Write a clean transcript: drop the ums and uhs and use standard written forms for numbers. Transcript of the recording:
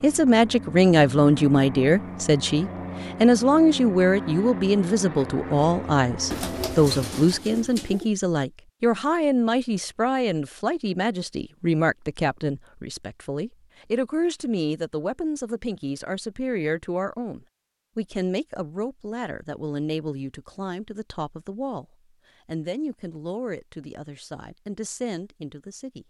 "It's a magic ring I've loaned you, my dear," said she, "and as long as you wear it, you will be invisible to all eyes, those of Blueskins and Pinkies alike." "Your high and mighty, spry and flighty majesty," remarked the captain respectfully, "it occurs to me that the weapons of the Pinkies are superior to our own. We can make a rope ladder that will enable you to climb to the top of the wall, and then you can lower it to the other side and descend into the city.